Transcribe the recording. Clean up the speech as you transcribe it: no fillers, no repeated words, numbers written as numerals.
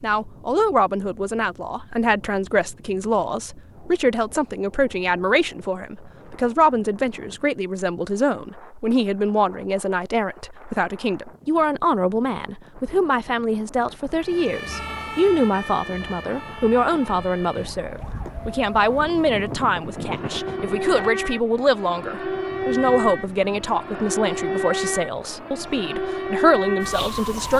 Now, although Robin Hood was an outlaw and had transgressed the king's laws, Richard held something approaching admiration for him, because Robin's adventures greatly resembled his own, when he had been wandering as a knight-errant, without a kingdom. You are an honourable man, with whom my family has dealt for 30 years. You knew my father and mother, whom your own father and mother served. We can't buy 1 minute at a time with cash. If we could, rich people would live longer. There's no hope of getting a talk with Miss Lantry before she sails. Full speed, and hurling themselves into the struggling